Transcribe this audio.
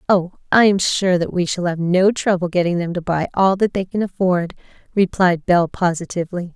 "Oh, I am sure that we shall have no trouble getting them to buy all that they can afford," replied Belle positively.